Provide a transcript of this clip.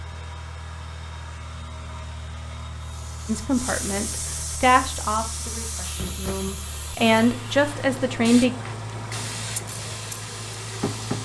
Compartment dashed off to the refreshment room, and just as the train